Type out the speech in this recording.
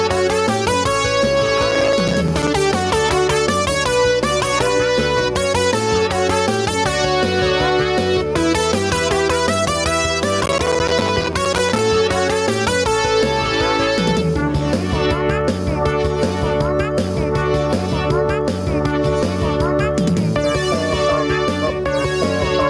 (no speech)